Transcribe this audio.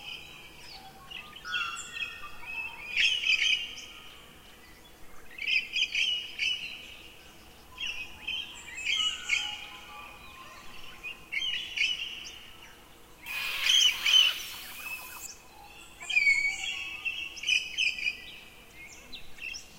(no speech)